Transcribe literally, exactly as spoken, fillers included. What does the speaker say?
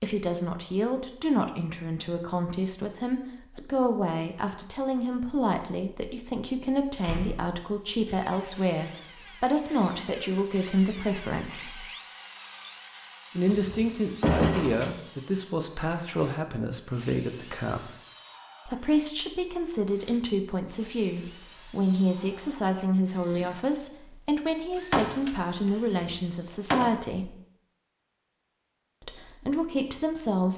If he does not yield, do not enter into a contest with him, but go away after telling him politely that you think you can obtain the article cheaper elsewhere, but if not, that you will give him the preference. An instinctive idea that this was pastoral happiness pervaded the camp. A priest should be considered in two points of view, when he is exercising his holy office and when he is taking part in the relations of society, and will keep to themselves